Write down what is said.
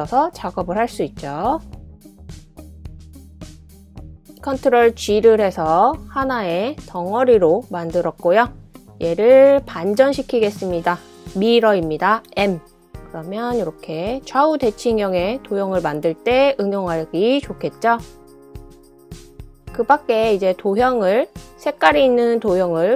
써서 작업을 할 수 있죠. 컨트롤 G를 해서 하나의 덩어리로 만들었고요. 얘를 반전시키겠습니다. 미러입니다. M. 그러면 이렇게 좌우 대칭형의 도형을 만들 때 응용하기 좋겠죠. 그 밖에 이제 도형을, 색깔이 있는 도형을